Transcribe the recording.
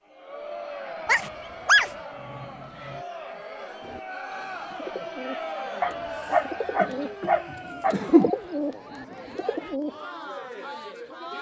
(no speech)